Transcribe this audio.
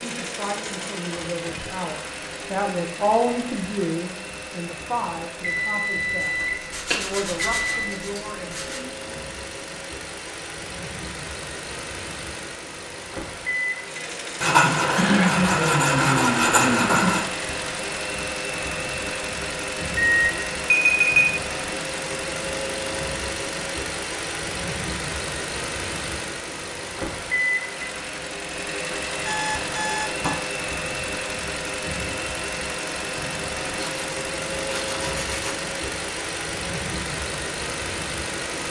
That was all we could do in the 5 to accomplish that. There was a rush from the door and